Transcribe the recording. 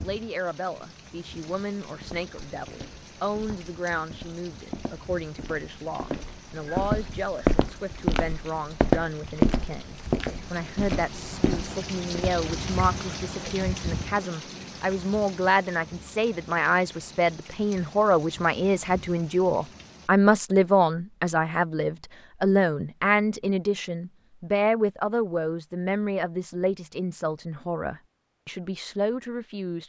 Lady Arabella, be she woman or snake or devil, owns the ground she moved in, according to British law, and the law is jealous and swift to avenge wrongs done within its ken. When I heard that sweet, sickening yell which marked his disappearance in the chasm, I was more glad than I can say that my eyes were spared the pain and horror which my ears had to endure. I must live on, as I have lived, alone, and, in addition, bear with other woes the memory of this latest insult and horror. I should be slow to refuse